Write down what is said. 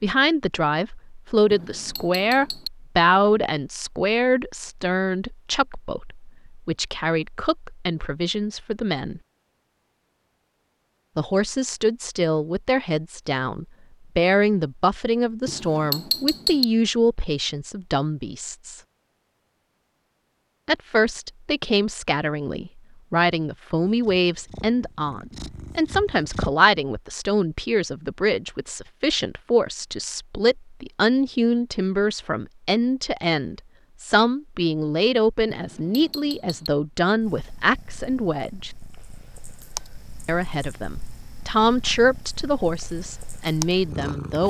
Behind the drive floated the square, bowed and squared-sterned chuck-boat, which carried cook and provisions for the men. The horses stood still with their heads down, bearing the buffeting of the storm with the usual patience of dumb beasts. At first they came scatteringly, riding the foamy waves end on, and sometimes colliding with the stone piers of the bridge with sufficient force to split the unhewn timbers from end to end, some being laid open as neatly as though done with axe and wedge. Ahead of them, Tom chirped to the horses and made them, though